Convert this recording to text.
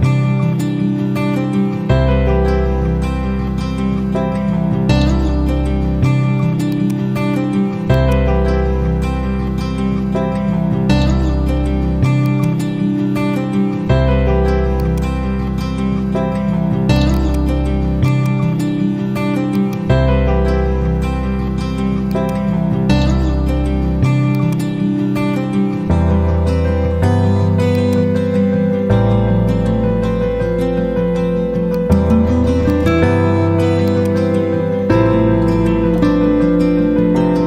(no speech)